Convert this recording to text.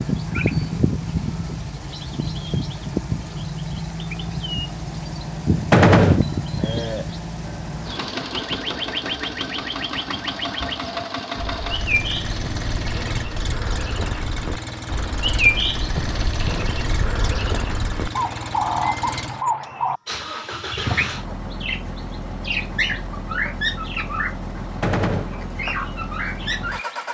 Eh,